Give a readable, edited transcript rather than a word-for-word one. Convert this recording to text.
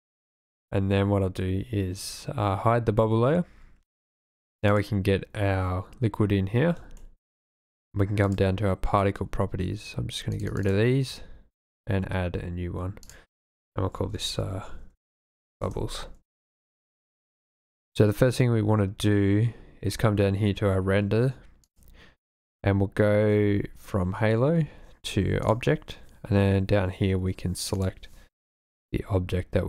And then what I'll do is hide the bubble layer. Now we can get our liquid in here. We can come down to our particle properties. I'm just going to get rid of these and add a new one. And we'll call this bubbles. So the first thing we want to do is come down here to our render. And we'll go from halo to object. And then down here we can select the object that